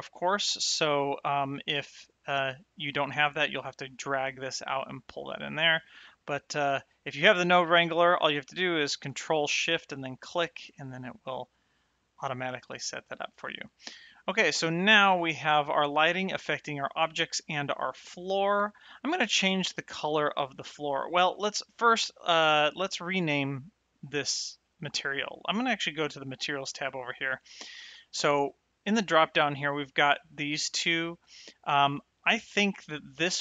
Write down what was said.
of course. So if you don't have that, you'll have to drag this out and pull that in there. But if you have the Node Wrangler, all you have to do is Control-Shift and then click, and then it will automatically set that up for you. Okay, so now we have our lighting affecting our objects and our floor. I'm going to change the color of the floor. Well, let's rename this material. I'm going to actually go to the Materials tab over here. So in the drop down here, we've got these two. I think that this